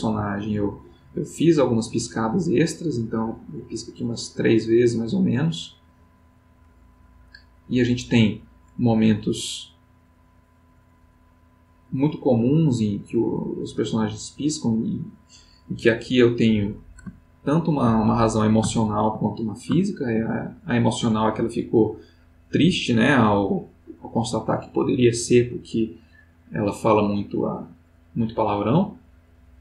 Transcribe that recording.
personagem eu fiz algumas piscadas extras, então eu pisco aqui umas 3 vezes mais ou menos. E a gente tem momentos muito comuns em que os personagens piscam e que aqui eu tenho tanto uma razão emocional quanto uma física. A emocional é que ela ficou triste, né, ao constatar que poderia ser porque ela fala muito palavrão.